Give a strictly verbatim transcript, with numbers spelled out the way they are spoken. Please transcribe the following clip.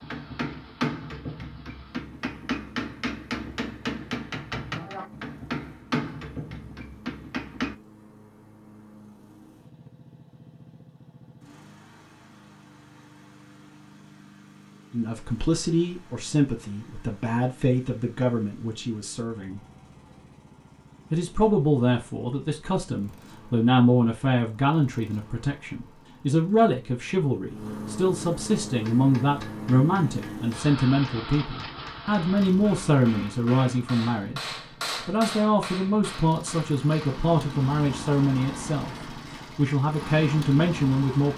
Of complicity or sympathy with the bad faith of the government which he was serving. It is probable, therefore, that this custom, though now more an affair of gallantry than of protection, is a relic of chivalry still subsisting among that romantic and sentimental people. Add many more ceremonies arising from marriage, but as they are for the most part such as make a part of the marriage ceremony itself, we shall have occasion to mention them with more